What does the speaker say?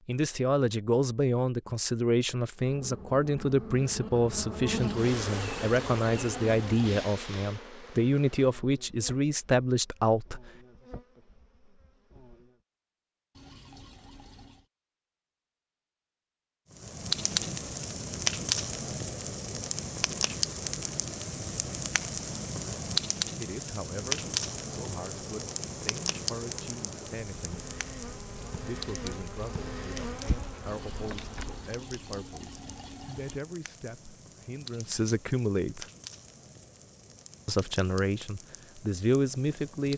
In this theology, it goes beyond the consideration of things according to the principle of sufficient reason and recognizes the idea of man, the unity of which is re-established out. It is, however, so hard to obtain or achieve anything. Difficulties and troubles without end are opposed to every purpose, and at every step hindrances accumulate. Of generation, this view is mythically